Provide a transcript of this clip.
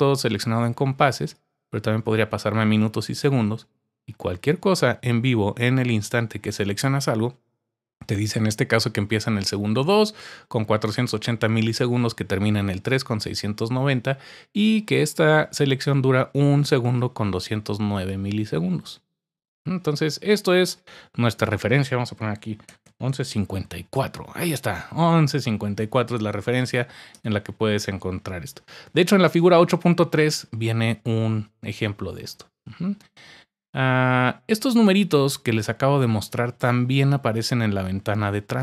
todo seleccionado en compases, pero también podría pasarme a minutos y segundos. Y cualquier cosa en vivo en el instante que seleccionas algo, te dice en este caso que empieza en el segundo 2 con 480 milisegundos, que termina en el 3 con 690 y que esta selección dura 1 segundo con 209 milisegundos. Entonces esto es nuestra referencia. Vamos a poner aquí 1154. Ahí está, 1154 es la referencia en la que puedes encontrar esto. De hecho, en la figura 8.3 viene un ejemplo de esto. Estos numeritos que les acabo de mostrar también aparecen en la ventana de tránsito.